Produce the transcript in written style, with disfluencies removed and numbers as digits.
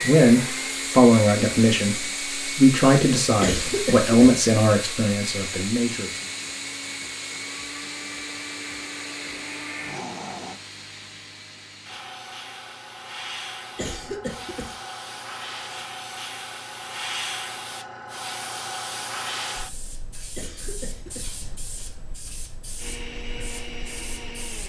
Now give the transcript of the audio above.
When, following our definition, we try to decide what elements in our experience are of the nature of